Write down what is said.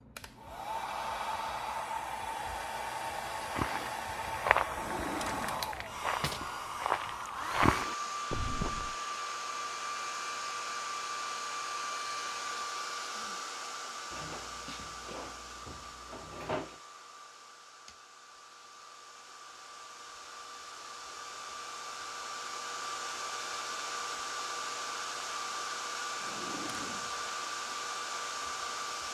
(no speech)